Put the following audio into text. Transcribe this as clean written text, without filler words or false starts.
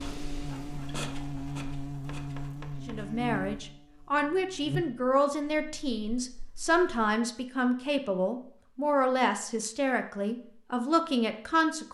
Of marriage, on which even girls in their teens sometimes become capable, more or less hysterically, of looking at consequences